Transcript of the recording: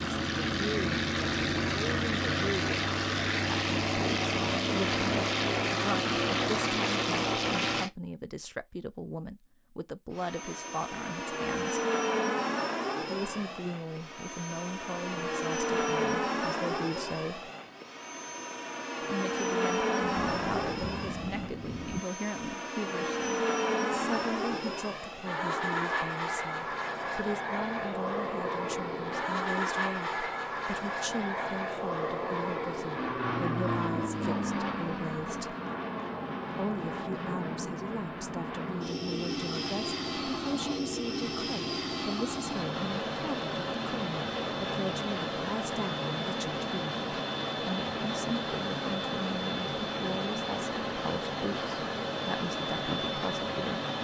Look, Ned, but if this time he walks in the company of a disreputable woman, with the blood of his father on his hands. He listened gloomily, with a melancholy and exhausted air, as though he would say, and Mitchell began telling him all about it, disconnectedly, incoherently, feverishly. Suddenly he dropped upon his knees by her side, put his arm around her head and shoulders, and raised her up, but her chin fell forward upon her bosom, and her eyes fixed in a waste. Only a few hours had elapsed after leaving her London address before she received a card from Mrs. Hare, father of the Colonel, a clergyman of high standing in the church below. And the person put into a man a glorious lesson of polished boots. That was the Deputy Prosecutor.